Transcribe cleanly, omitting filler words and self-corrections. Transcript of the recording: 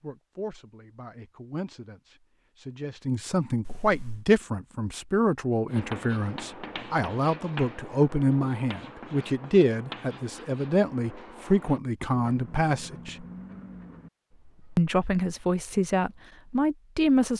worked forcibly by a coincidence, suggesting something quite different from spiritual interference. I allowed the book to open in my hand, which it did at this evidently frequently conned passage. Dropping his voice, says out, "My dear Mrs.